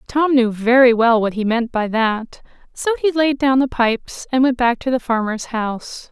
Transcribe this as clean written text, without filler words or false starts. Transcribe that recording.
Tom knew very well what he meant by that, so he laid down the pipes and went back to the farmer's house.